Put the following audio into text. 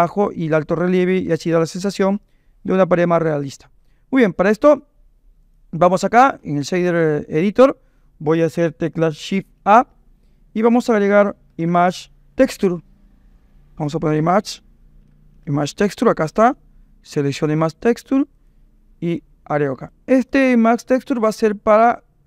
bajo y el alto relieve, y así da la sensación de una pared más realista. Muy bien, para esto vamos acá en el Shader Editor, voy a hacer tecla Shift A y vamos a agregar Image Texture. Vamos a poner Image Texture, acá está, selecciono Image Texture y agrego acá. Este Image Texture va a ser para